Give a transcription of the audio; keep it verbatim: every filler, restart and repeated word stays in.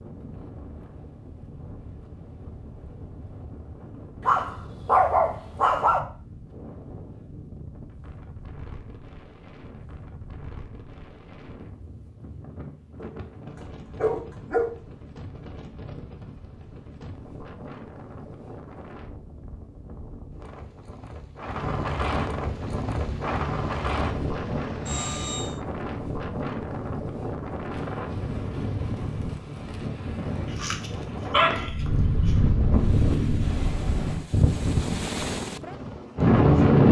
(no speech)